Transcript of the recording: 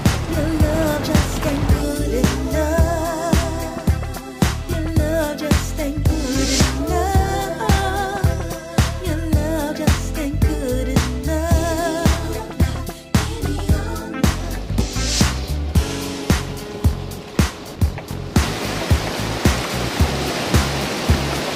(no speech)